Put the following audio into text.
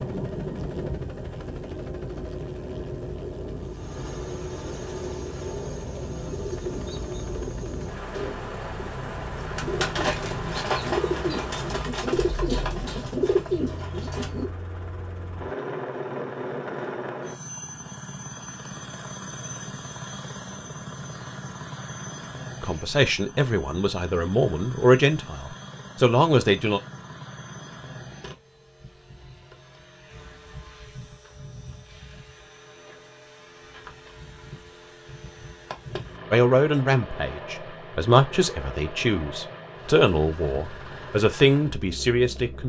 Conversation, everyone was either a Mormon or a Gentile, so long as they do not. Railroad and rampage as much as ever they choose. Eternal war as a thing to be seriously